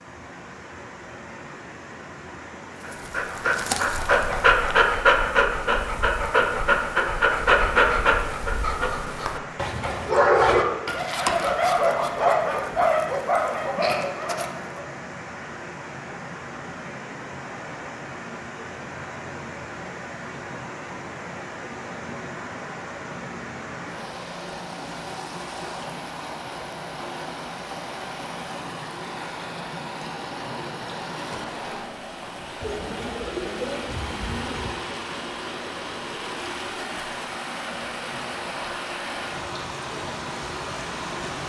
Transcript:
(no speech)